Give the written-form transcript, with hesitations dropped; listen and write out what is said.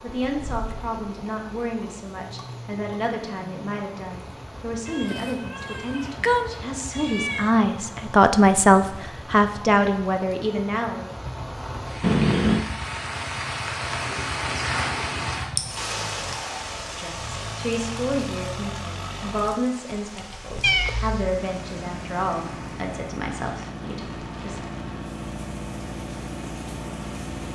But the unsolved problem did not worry me so much as at another time it might have done. There were so many other things to attend to. God, she has Sylvie's eyes, I thought to myself, half doubting whether even now to his 4 years in baldness and spectacles have their adventures after all, I said to myself.